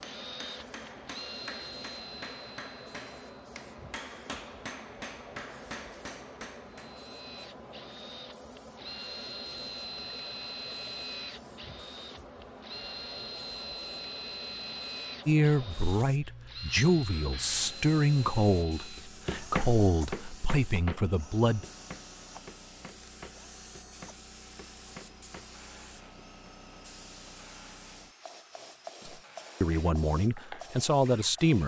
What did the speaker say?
Clear, bright, jovial, stirring cold, cold, piping for the blood. One morning and saw that a steamer